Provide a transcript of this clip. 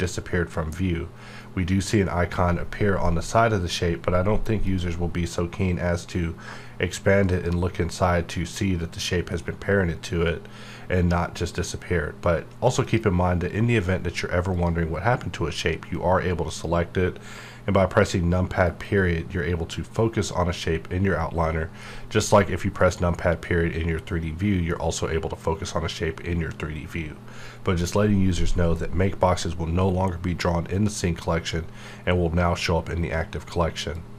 disappeared from view. We do see an icon appear on the side of the shape, but I don't think users will be so keen as to expand it and look inside to see that the shape has been parented to it and not just disappeared. But also keep in mind that in the event that you're ever wondering what happened to a shape, you are able to select it, and by pressing numpad period, you're able to focus on a shape in your outliner. Just like if you press numpad period in your 3D view, you're also able to focus on a shape in your 3D view. But just letting users know that make boxes will no longer be drawn in the scene collection and will now show up in the active collection.